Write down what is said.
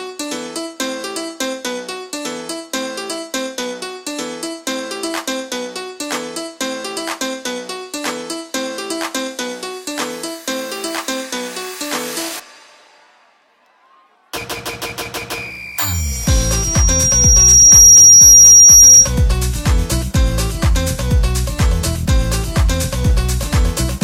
(no speech)